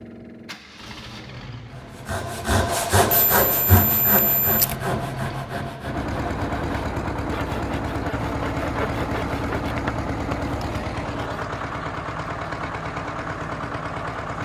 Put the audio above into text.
(no speech)